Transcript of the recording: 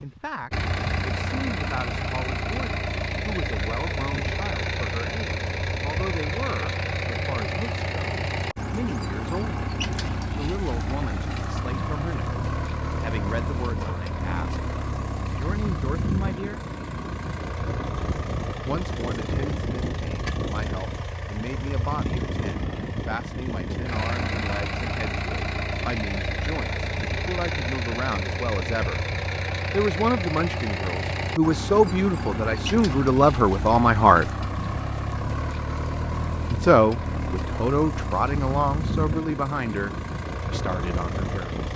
In fact, it seemed about as tall as Dorothy, who was a well-grown child for her age, although they were, as far as looks go, many years older. The little old woman took the slate from her nose, and having read the words on it, asked, "Is your name Dorothy, my dear?" Once more the tinsmith came to my help and made me a body of tin, fastening my tin arms and legs and head to it by means of joints, so that I could move around as well as ever. There was one of the Munchkin girls who was so beautiful that I soon grew to love her with all my heart. And so, with Toto trotting along soberly behind her, she started on her journey.